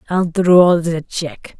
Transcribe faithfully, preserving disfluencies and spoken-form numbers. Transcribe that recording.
I'll draw the check.